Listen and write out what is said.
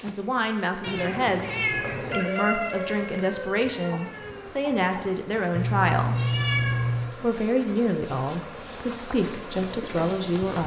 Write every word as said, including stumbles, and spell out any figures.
As the wine mounted to their heads, in the mirth of drink and desperation, they enacted their own trial. For very nearly all could speak just as well as you or I.